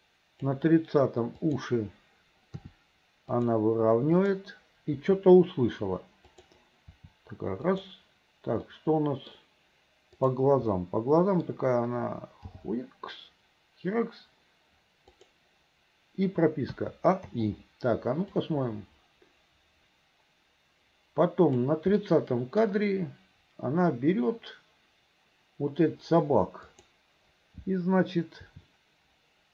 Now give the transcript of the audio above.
На 30-м уши она выравнивает и что-то услышала. Такая раз. Так, что у нас по глазам? По глазам такая она хуякс, херакс. И прописка АИ. Так, а ну посмотрим. Потом на 30-м кадре она берет вот этот собак. И значит